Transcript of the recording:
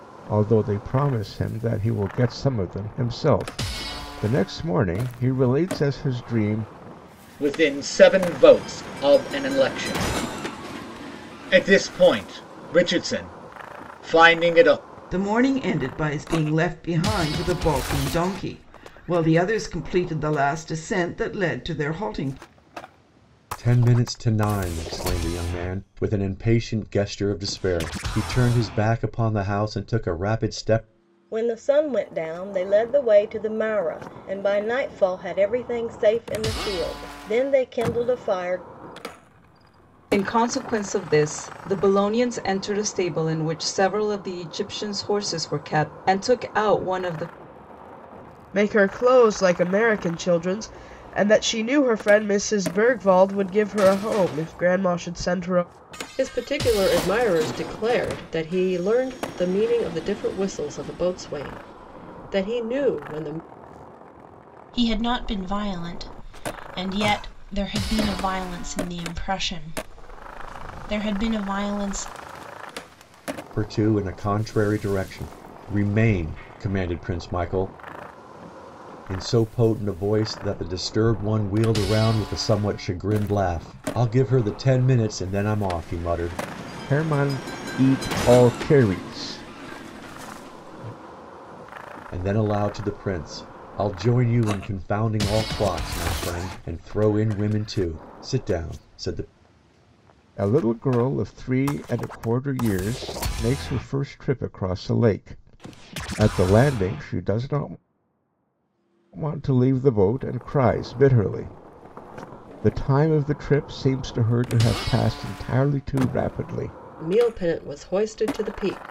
although they promise him that he will get some of them himself. The next morning he relates as his dream, within 7 votes of an election. At this point, Richardson, finding it up. The morning ended by his being left behind with a balking donkey, while the others completed the last ascent that led to their halting. 10 minutes to 9, exclaimed the young man, with an impatient gesture of despair. He turned his back upon the house and took a rapid step. When the sun went down, they led the way to the Mara, and by nightfall had everything safe in the field. Then they kindled a fire. In consequence of this, the Bolognians entered a stable in which several of the Egyptians' horses were kept, and took out one of the... Make her clothes like American children's, and that she knew her friend Mrs. Bergwald would give her a home if Grandma should send her a... His particular admirers declared that he learned the meaning of the different whistles of the boatswain, that he knew when the... He had not been violent, and yet there had been a violence in the impression. There had been a violence... or two in a contrary direction. Remain, commanded Prince Michael, in so potent a voice that the disturbed one wheeled around with a somewhat chagrined laugh. I'll give her the 10 minutes and then I'm off, he muttered. Hermann eat all carries. And then aloud to the prince, I'll join you in confounding all clocks, my friend, and throw in women too. Sit down, said the... A little girl of 3 1/4 years makes her first trip across a lake. At the landing, she does not want to leave the boat and cries bitterly. The time of the trip seems to her to have passed entirely too rapidly. The meal pennant was hoisted to the peak.